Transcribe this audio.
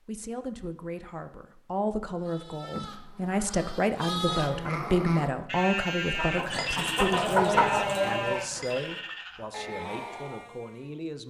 We sailed into a great harbor, all the color of gold, and I stepped right out of the boat on a big meadow, all covered with buttercups as big as roses. And will say, whilst she made one of Cornelia's